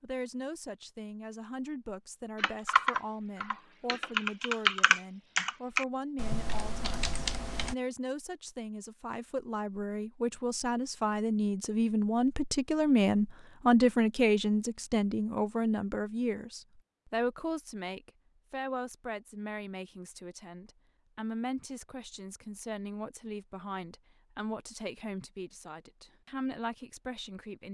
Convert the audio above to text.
There is no such thing as 100 books that are best for all men, or for the majority of men, or for one man at all times. And there is no such thing as a 5-foot library which will satisfy the needs of even one particular man on different occasions extending over a number of years. There were calls to make, farewell spreads and merry-makings to attend, and momentous questions concerning what to leave behind and what to take home to be decided. Hamlet-like expression creep in